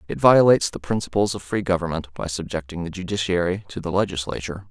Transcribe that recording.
It violates the principles of free government by subjecting the judiciary to the legislature.